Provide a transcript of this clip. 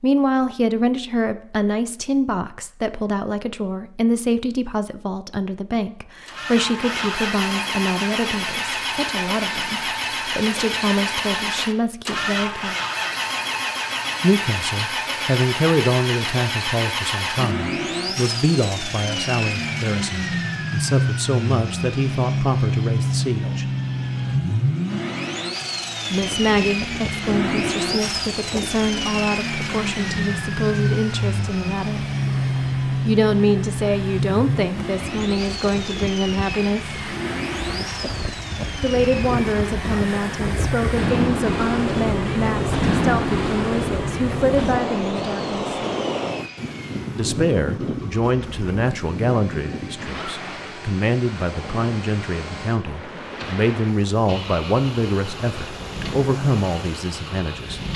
Meanwhile, he had rented her a nice tin box that pulled out like a drawer in the safety deposit vault under the bank, where she could keep her bonds and all the other papers. Such a lot of them. But Mr. Chalmers told her she must keep very careful. Newcastle, having carried on the attack of Hull for some time, was beat off by a sally of the garrison, and suffered so much that he thought proper to raise the siege. Miss Maggie, exclaimed Mr. Smith with a concern all out of proportion to his supposed interest in the matter. You don't mean to say you don't think this money is going to bring them happiness? Belated wanderers upon the mountain spoke of gangs of armed men, masked, stealthy, and noiseless, who flitted by them in the darkness. Despair, joined to the natural gallantry of these troops, commanded by the prime gentry of the county, made them resolve by one vigorous effort to overcome all these disadvantages,